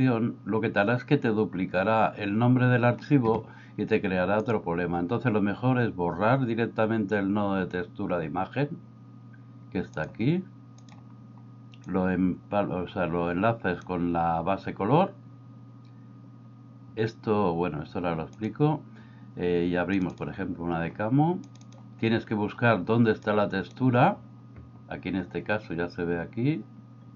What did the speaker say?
lo que te hará es que te duplicará el nombre del archivo y te creará otro problema. Entonces lo mejor es borrar directamente el nodo de textura de imagen que está aquí, lo enlaces con la base color. Esto, bueno, esto ahora lo explico. Y abrimos, por ejemplo, una de camo. Tienes que buscar dónde está la textura. Aquí en este caso ya se ve aquí.